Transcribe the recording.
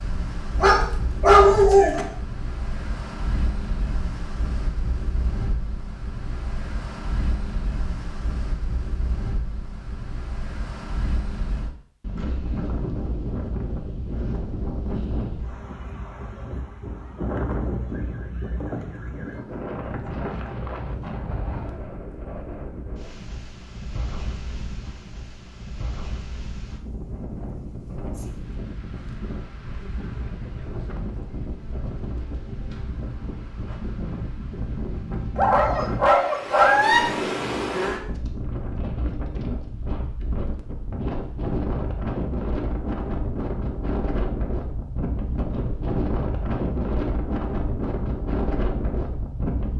(no speech)